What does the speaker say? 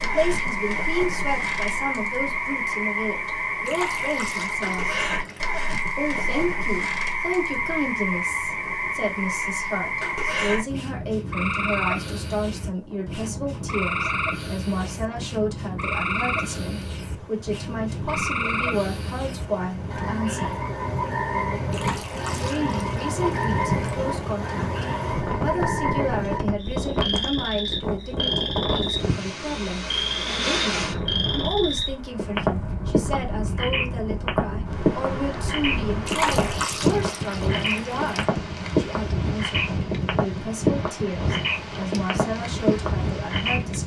The place has been clean swept by some of those brutes in the village. Lord Friends himself. Oh, thank you. Thank you kindly, miss, said Mrs. Hart, raising her apron to her eyes to staunch some irrepressible tears, as Marcella showed her the advertisement, which it might possibly be worth her while to answer. During the recent weeks of close contact, a mother's singularity had risen in her mind to the dignity of being solving the problem. I'm always thinking for him, she said as though with a little cry, or we'll soon be in trouble, worse trouble than we are, she added miserably, with irrepressible tears, as Marcella showed her the advertisement.